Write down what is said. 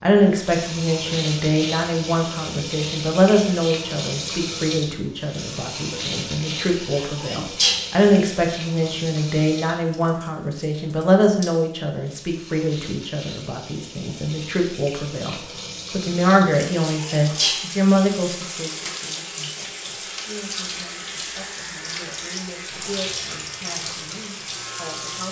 I don't expect to hear in a day, not in one conversation, but let us know each other and speak freely to each other about these things, and the truth will prevail. I don't expect to hear in a day, not in one conversation, but let us know each other and speak freely to each other about these things, and the truth will prevail. But to Margaret, he only said, if your mother goes to sleep, you will give him, up to him, your agreement to give and hand to me, hold the house.